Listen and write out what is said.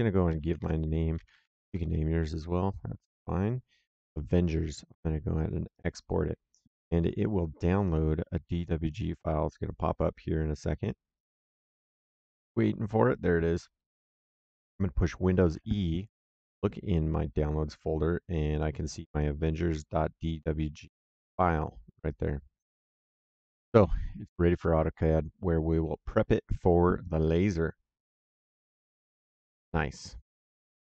going to go and give my name. You can name yours as well. That's fine. Avengers. I'm going to go ahead and export it. And it will download a DWG file. It's going to pop up here in a second. Waiting for it. There it is. I'm going to push Windows E. Look in my downloads folder, and I can see my Avengers.dwg file right there. So it's ready for AutoCAD, where we will prep it for the laser. Nice.